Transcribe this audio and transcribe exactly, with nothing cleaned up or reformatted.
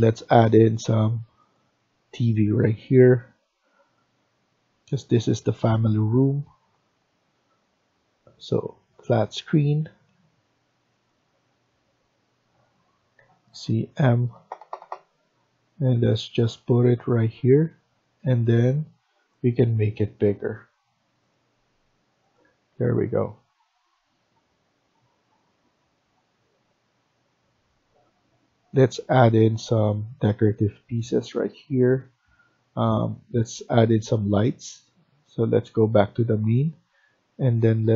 let's add in some T V right here, because this is the family room. So flat screen, C M, and let's just put it right here, and then we can make it bigger. There we go. Let's add in some decorative pieces right here. Um, let's add in some lights. So let's go back to the main, and then let's